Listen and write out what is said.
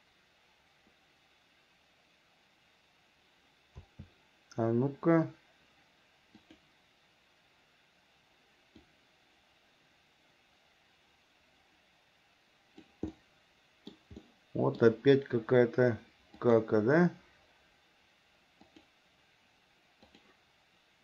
А ну-ка. Вот опять какая-то кака, да?